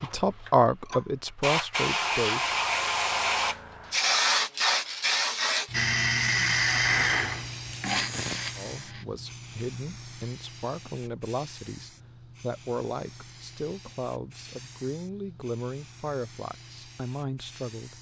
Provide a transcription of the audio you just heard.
The top arc of its prostrate base was hidden in sparkling nebulosities that were like still clouds of greenly glimmering fireflies. My mind struggled.